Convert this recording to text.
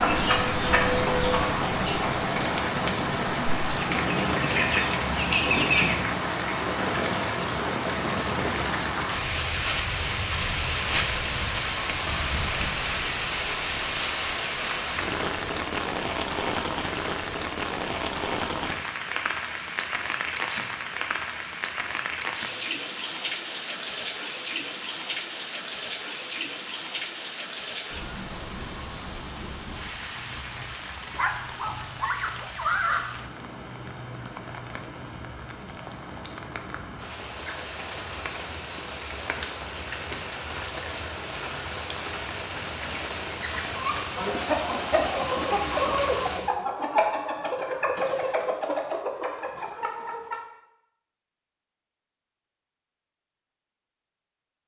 (no speech)